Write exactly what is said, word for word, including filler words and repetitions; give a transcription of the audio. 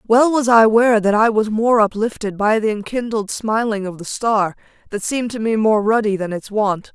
Well was I aware that I was more uplifted by the enkindled smiling of the star, that seemed to me more ruddy than its wont.